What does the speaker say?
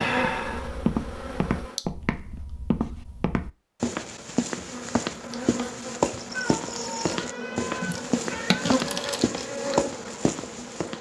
(no speech)